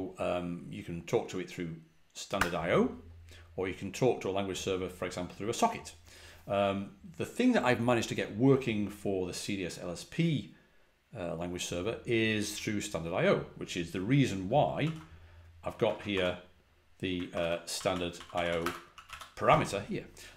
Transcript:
you can talk to it through standard I/O, or you can talk to a language server, for example, through a socket. The thing that I've managed to get working for the CDS LSP language server is through standard I/O, which is the reason why I've got here the standard I/O parameter here.